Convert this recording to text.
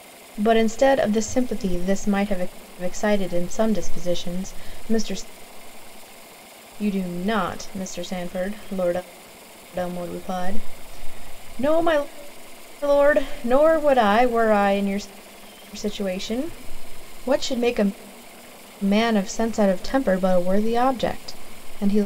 But instead of the sympathy this might have excited in some dispositions, "You do not, Mr. Sandford," Lord Elmwood replied. "No, my lord, nor would I, were I in your situation. What should make a man of sense out of temper but a worthy object?" And he